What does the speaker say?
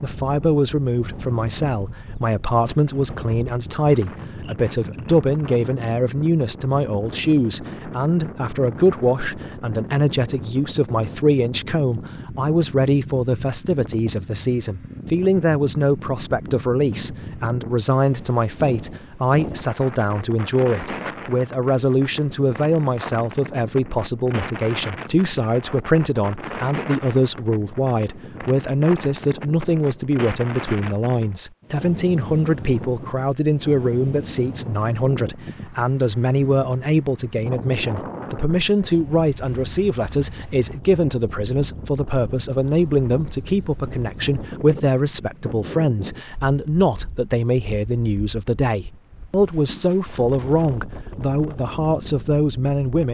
The fibre was removed from my cell. My apartment was clean and tidy. A bit of dubbin gave an air of newness to my old shoes, and, after a good wash and an energetic use of my 3-inch comb, I was ready for the festivities of the season. Feeling there was no prospect of release, and resigned to my fate, I settled down to endure it, with a resolution to avail myself of every possible mitigation. 2 sides were printed on, and the others ruled wide, with a notice that nothing was to be written between the lines. 1,700 people crowded into a room that seats 900, and as many were unable to gain admission. The permission to write and receive letters is given to the prisoners for the purpose of enabling them to keep up a connection with their respectable friends, and not that they may hear the news of the day. The world was so full of wrong, though the hearts of those men and women